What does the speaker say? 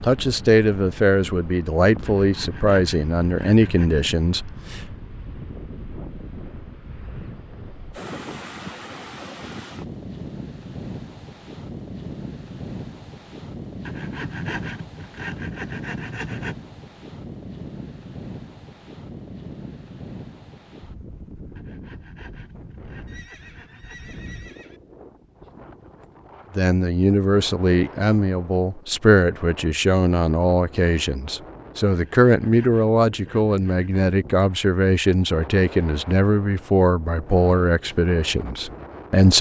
Such a state of affairs would be delightfully surprising under any conditions. Than the universally amiable spirit which is shown on all occasions. So the current meteorological and magnetic observations are taken as never before by polar expeditions. And